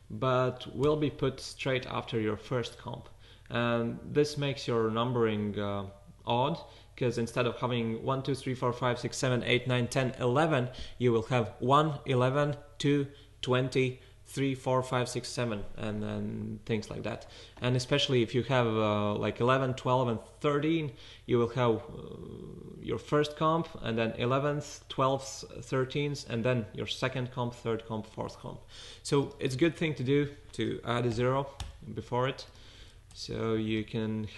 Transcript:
but will be put straight after your first comp. And this makes your numbering odd, because instead of having 1, 2, 3, 4, 5, 6, 7, 8, 9, 10, 11, you will have 1, 11, 2, 20, 3, 4, 5, 6, 7, and then things like that. And especially if you have like 11, 12, and 13, you will have your first comp, and then 11th, 12th, 13th, and then your second comp, third comp, fourth comp. So it's a good thing to do to add a 0 before it, so you can